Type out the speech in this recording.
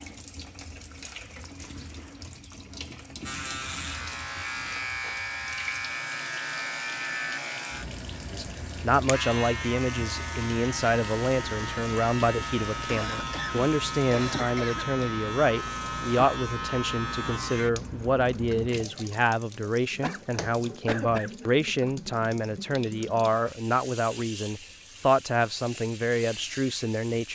Not much unlike the images in the inside of a lantern turned round by the heat of a candle. To understand time and eternity aright, we ought with attention to consider what idea it is we have of duration, and how we came by it. Duration, time, and eternity are, not without reason, thought to have something very abstruse in their nature.